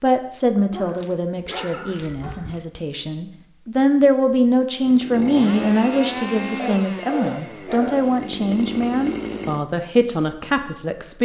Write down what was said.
"But," said Matilda, with a mixture of eagerness and hesitation, "then there will be no change for me, and I wish to give the same as Ellen. Don't I want change, ma'am?" "Father hit on a capital expedient.